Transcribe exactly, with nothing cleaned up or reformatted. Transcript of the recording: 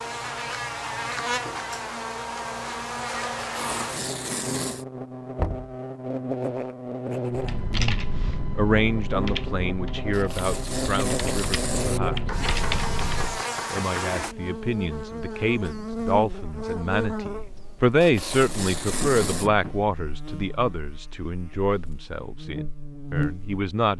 Arranged on the plain which hereabouts crowns the river Kahat. Or might ask the opinions of the caimans, dolphins, and manatee, for they certainly prefer the black waters to the others to enjoy themselves in. He was not